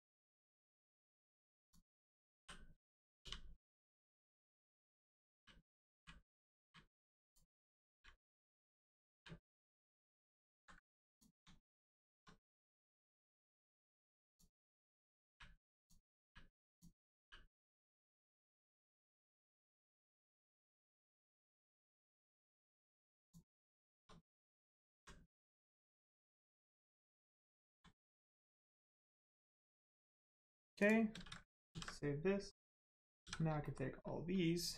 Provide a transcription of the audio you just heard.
Okay, save this. Now I can take all these